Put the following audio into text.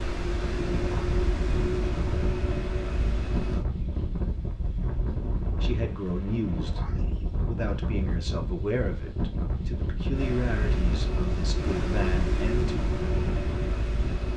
She had grown used, without being herself aware of it, to the peculiarities of this good man and